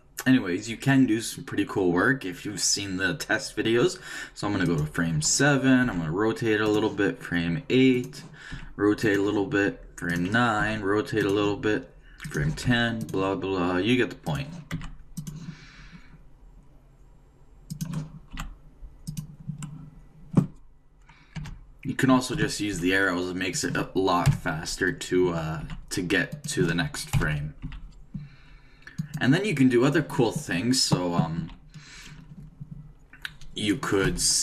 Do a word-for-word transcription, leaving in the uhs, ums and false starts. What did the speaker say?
anyways, you can do some pretty cool work if you've seen the test videos. So I'm going to go to frame seven, I'm going to rotate a little bit, frame eight, rotate a little bit, frame nine, rotate a little bit, frame ten, blah blah, you get the point. You can also just use the arrows. It makes it a lot faster to uh, to get to the next frame. And then you can do other cool things. So um, you could